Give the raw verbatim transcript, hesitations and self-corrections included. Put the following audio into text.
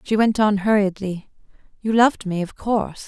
She went on hurriedly. You loved me, of course.